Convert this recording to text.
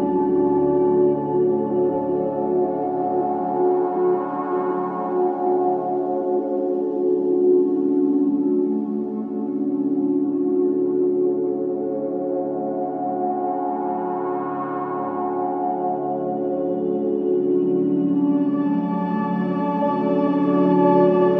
(no speech)